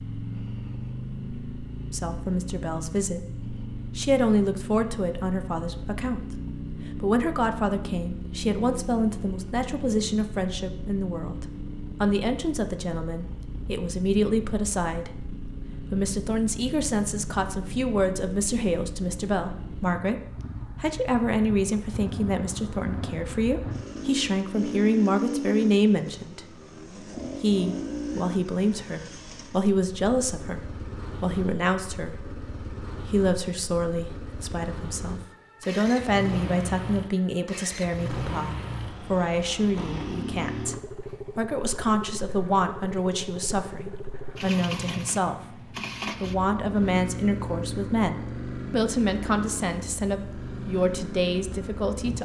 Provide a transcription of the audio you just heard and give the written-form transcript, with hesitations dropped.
for Mr. Bell's visit. She had only looked forward to it on her father's account. But when her godfather came, she at once fell into the most natural position of friendship in the world. On the entrance of the gentleman, it was immediately put aside. But Mr. Thornton's eager senses caught some few words of Mr. Hales to Mr. Bell. "Margaret, had you ever any reason for thinking that Mr. Thornton cared for you?" He shrank from hearing Margaret's very name mentioned. While he blamed her, while he was jealous of her, while he renounced her, he loved her sorely, in spite of himself. So don't offend me by talking of being able to spare me, Papa, for I assure you, you can't. Margaret was conscious of the want under which he was suffering, unknown to himself, the want of a man's intercourse with men. Will to men condescend to send up your today's difficulty to